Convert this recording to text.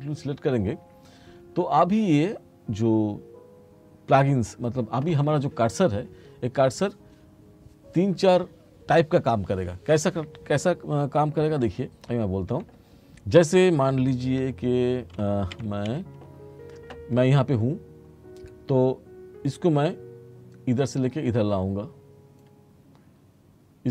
Select करेंगे तो अभी ये जो प्लगइन्स मतलब अभी हमारा जो कर्सर है, ये कर्सर 3-4 टाइप का काम करेगा। कैसा काम करेगा देखिए, अभी मैं बोलता हूँ। जैसे मान लीजिए कि मैं यहाँ पे हूँ, तो इसको मैं इधर से लेके इधर लाऊंगा,